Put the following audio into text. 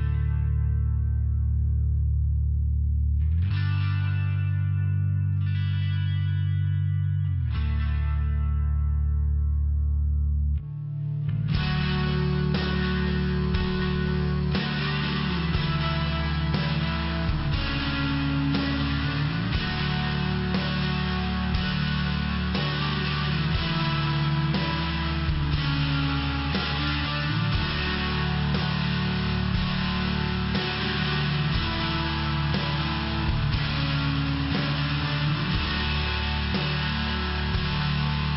(no speech)